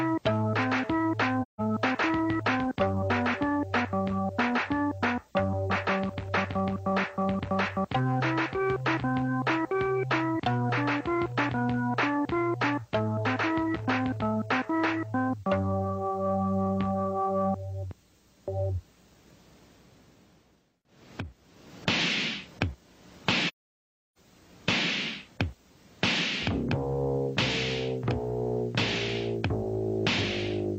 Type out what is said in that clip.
(no speech)